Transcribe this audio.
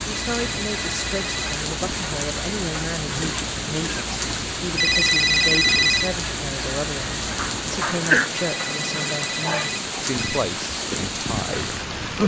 tried to make it stretchy from the buttonhole of any young man in Naples, either because he was engaged in servant affairs or otherwise, as he came out of church on a Sunday afternoon. Seems place, getting tied.